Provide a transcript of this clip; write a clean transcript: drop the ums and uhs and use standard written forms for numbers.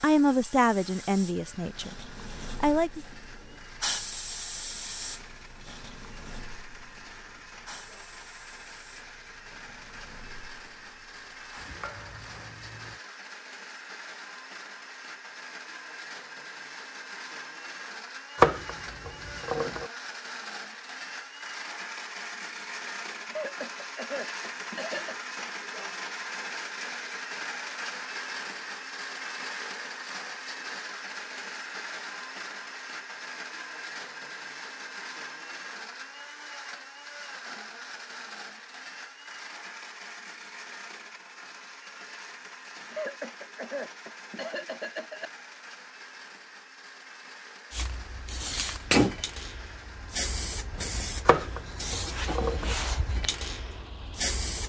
I am of a savage and envious nature. I like to...